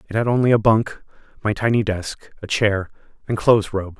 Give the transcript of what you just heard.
It had only a bunk, my tiny desk, a chair, and clothes robe.